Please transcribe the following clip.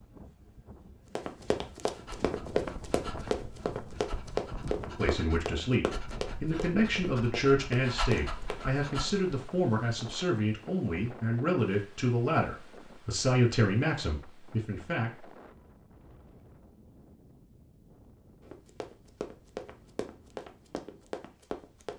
Place in which to sleep. In the connection of the church and state, I have considered the former as subservient only and relative to the latter, a salutary maxim, if in fact